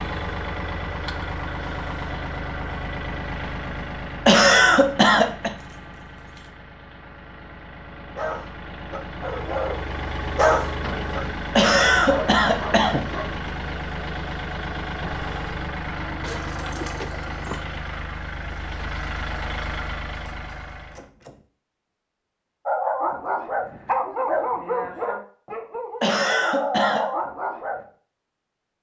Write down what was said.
Yeah,